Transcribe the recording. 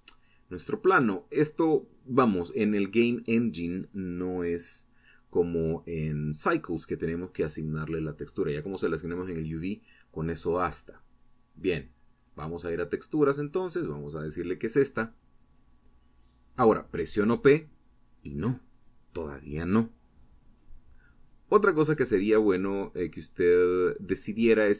nuestro plano. Esto, vamos, en el Game Engine no es como en Cycles, que tenemos que asignarle la textura. Ya como se la asignamos en el UV, con eso basta. Bien, vamos a ir a texturas entonces, vamos a decirle que es esta. Ahora, presiono P y no, todavía no. Otra cosa que sería bueno que usted decidiera es